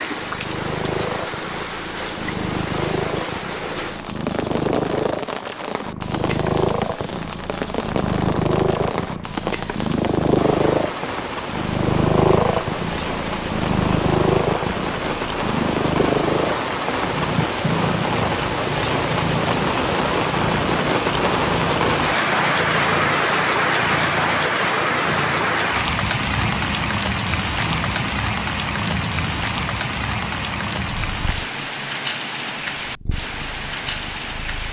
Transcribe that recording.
(no speech)